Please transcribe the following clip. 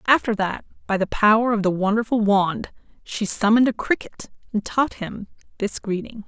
After that, by the power of the wonderful wand, she summoned a cricket and taught him this greeting.